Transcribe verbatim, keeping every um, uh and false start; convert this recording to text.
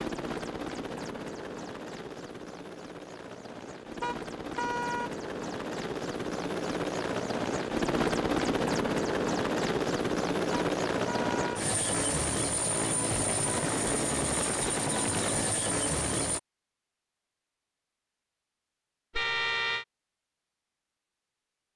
(no speech)